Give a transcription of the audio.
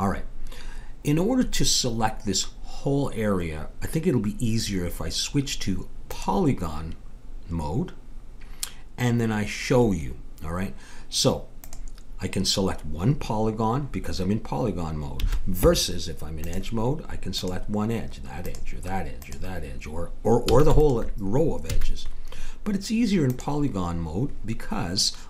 All right. In order to select this whole area, I think it'll be easier if I switch to polygon mode and then I show you. All right. So I can select one polygon because I'm in polygon mode, versus if I'm in edge mode, I can select one edge, that edge, or that edge, or that edge, or the whole row of edges. But it's easier in polygon mode because